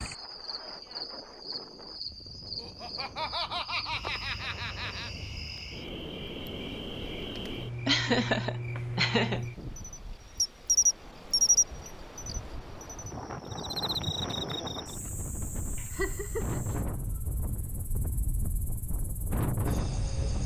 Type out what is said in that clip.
(no speech)